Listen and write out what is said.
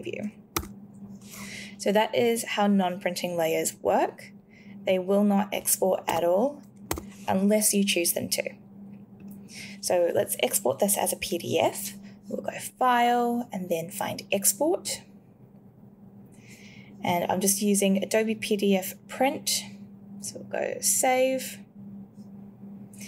view. So that is how non-printing layers work. They will not export at all unless you choose them to. So let's export this as a PDF. We'll go File and then find Export. And I'm just using Adobe PDF Print. So we'll go Save.